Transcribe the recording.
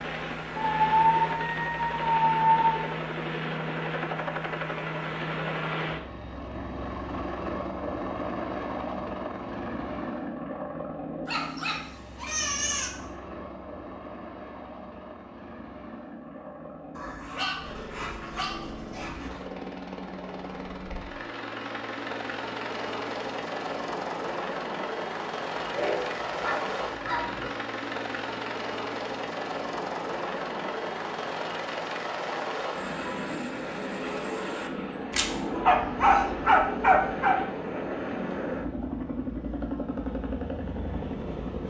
(no speech)